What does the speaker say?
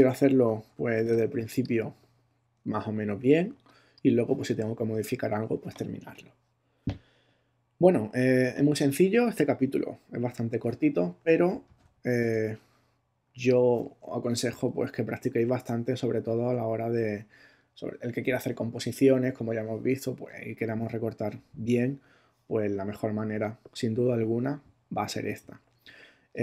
Quiero hacerlo pues desde el principio más o menos bien y luego pues si tengo que modificar algo pues terminarlo. Bueno, es muy sencillo este capítulo, es bastante cortito, pero yo aconsejo pues que practiquéis bastante, sobre todo a la hora de el que quiera hacer composiciones, como ya hemos visto, pues y queramos recortar bien, pues la mejor manera, sin duda alguna, va a ser esta.